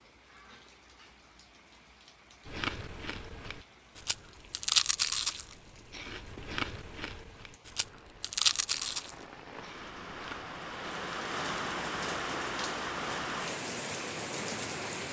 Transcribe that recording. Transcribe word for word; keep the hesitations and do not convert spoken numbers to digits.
(no speech)